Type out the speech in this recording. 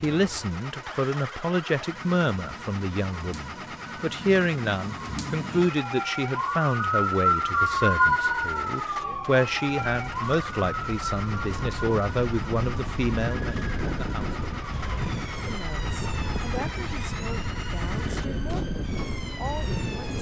He listened for an apologetic murmur from the young woman, but hearing none, concluded that she had found her way to the servants' hall, where she had most likely some business or other with one of the female members of the household. He took the notes, and after he strode them down stood Mortimer, all in one